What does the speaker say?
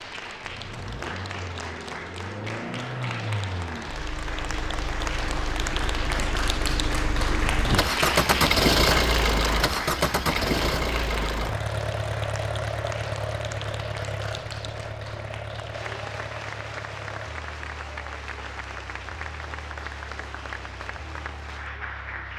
(no speech)